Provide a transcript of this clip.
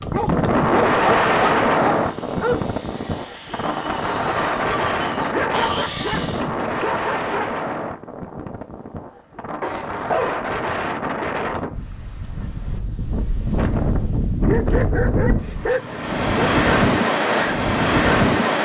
(no speech)